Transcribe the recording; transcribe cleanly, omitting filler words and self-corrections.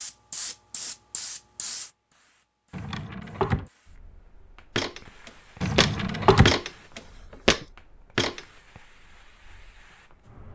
(no speech)